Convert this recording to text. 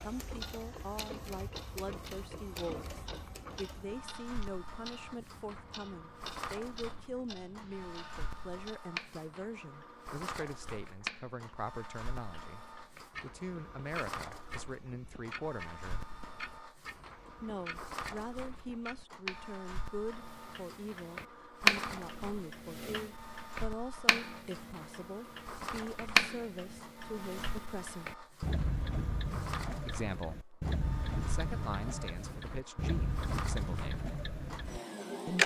Some people are like bloodthirsty wolves. If they see no punishment forthcoming, they will kill men merely for pleasure and diversion. Illustrated statements covering proper terminology. The tune America is written in 3/4 measure. No, rather he must return good for evil, and not only for good, but also, if possible, be of service to his oppressor. Example. The second line stands for the pitch G, symbol name.